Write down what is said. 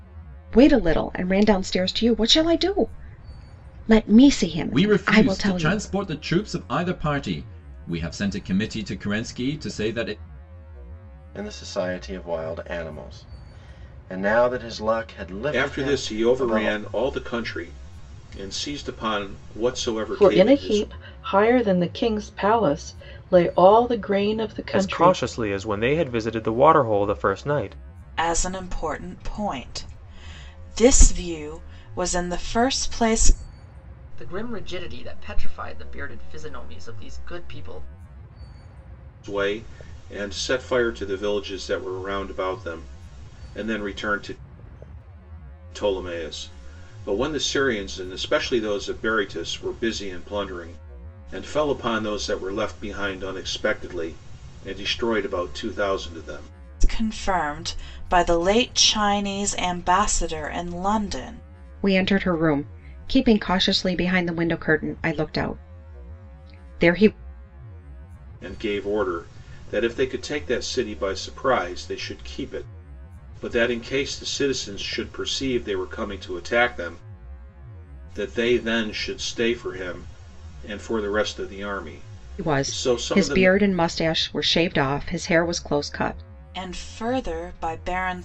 wait a little, and ran downstairs to you. What shall I do? Let me see him. We refuse to transport the troops of either party. We have sent a committee to Kerensky to say that it... in the Society of Wild Animals. And now that his luck had lifted... After this, he overran all the country and seized upon whatsoever... For in a heap higher than the king's palace lay all the grain of the country. As cautiously as when they had visited the waterhole the first night. As an important point, this view was in the first place... The grim rigidity that petrified the bearded physiognomies of these good people. ...way and set fire to the villages that were round about them, and then returned to Ptolemais. But when the Syrians, and especially those of Berytus, were busy in plundering, and fell upon those that were left behind unexpectedly, and destroyed about 2,000 of them. Confirmed by the late Chinese ambassador in London. We entered her room. Keeping cautiously behind the window curtain, I looked out. There he... and gave order that if they could take that city by surprise, they should keep it, but that in case the citizens should perceive they were coming to attack them, that they then should stay for him and for the rest of the army. He was. So his beard and mustache were shaved off, his hair was close cut. And further by Baron